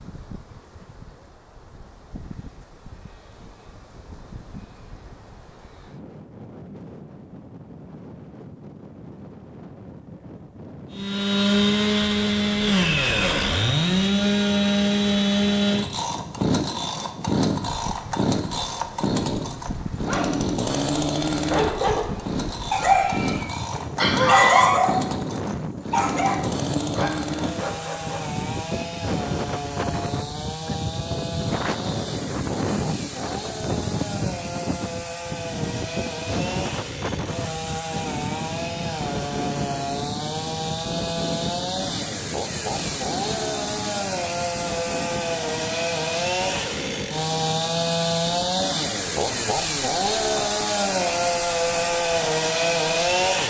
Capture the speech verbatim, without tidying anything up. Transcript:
(no speech)